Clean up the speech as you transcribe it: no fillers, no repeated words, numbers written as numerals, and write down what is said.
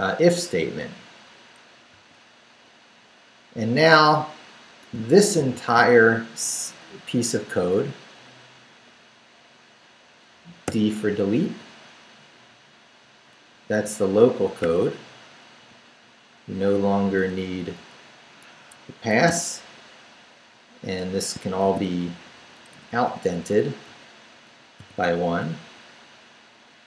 if statement. And now this entire piece of code, D for delete, that's the local code. You no longer need the pass, and this can all be outdented by 1.